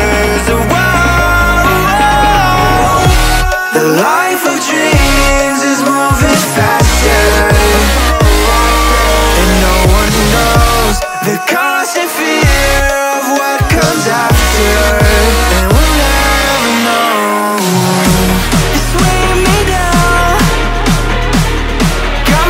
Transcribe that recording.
The life of dreams is moving faster, and no one knows the constant fear of what comes after, and we'll never know. It's weighing me down, got